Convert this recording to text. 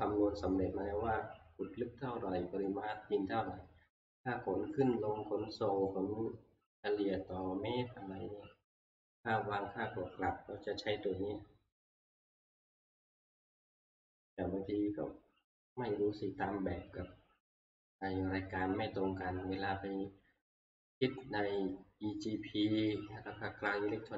คำนวณสำเร็จมาแล้วว่าขุดลึกเท่าไหร่ปริมาตรดินเท่าไหร่ค่าขนขึ้นลงขนส่งผลเฉลี่ยต่อเมตรอะไรเนี่ยค่าวางค่ากดกลับเราจะใช้ตัวนี้แต่บางทีก็ไม่รู้สิตามแบบกับรายการไม่ตรงกันเวลาไปคิดใน EGP ราคากลางอิเล็กทรอนิกส์